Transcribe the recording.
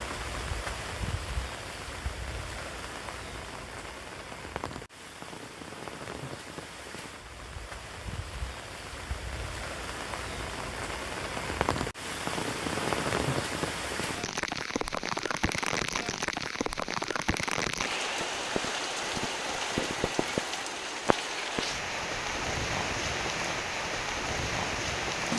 (no speech)